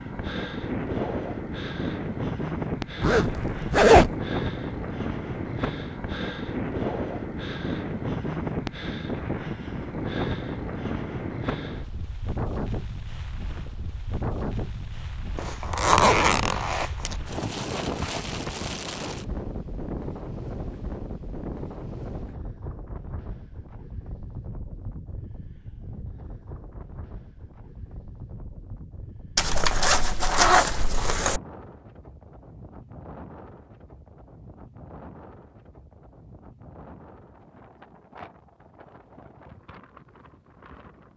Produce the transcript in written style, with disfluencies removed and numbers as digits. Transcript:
(no speech)